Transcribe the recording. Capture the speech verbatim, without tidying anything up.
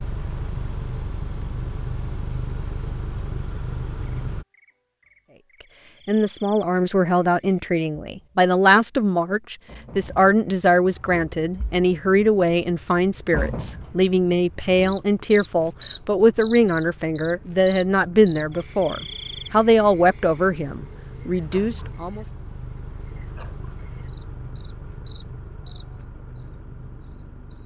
And the small arms were held out entreatingly. By the last of March, this ardent desire was granted, and he hurried away in fine spirits, leaving May pale and tearful, but with a ring on her finger that had not been there before. How they all wept over him, reduced almost...